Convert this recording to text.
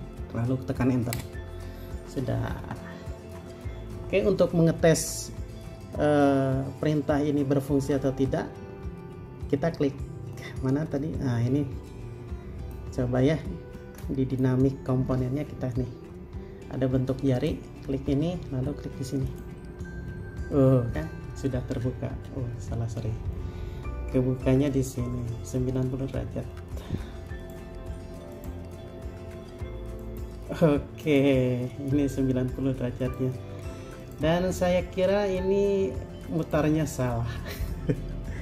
lalu tekan enter. Sudah. Oke, untuk mengetes perintah ini berfungsi atau tidak, kita klik mana tadi. Nah, ini coba ya, di dinamik komponennya kita nih ada bentuk jari, klik ini lalu klik di sini. Kan sudah terbuka. Sorry. Kebukanya di sini 90 derajat. Oke, ini 90 derajatnya. Dan saya kira ini mutarnya salah.